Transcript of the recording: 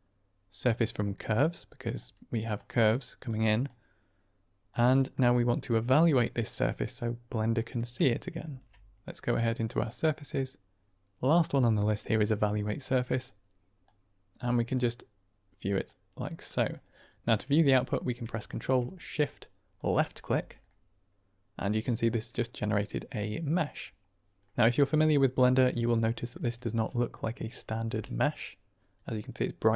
surface from curves because we have curves coming in. And now we want to evaluate this surface so Blender can see it again. Let's go ahead into our surfaces. The last one on the list here is evaluate surface. And we can just view it like so. Now to view the output, we can press Ctrl Shift left click. And you can see this just generated a mesh. Now if you're familiar with Blender, you will notice that this does not look like a standard mesh. As you can see, it's bright